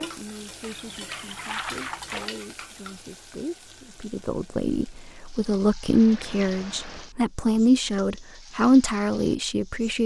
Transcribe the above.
repeated the old lady, with a look and carriage that plainly showed how entirely she appreciated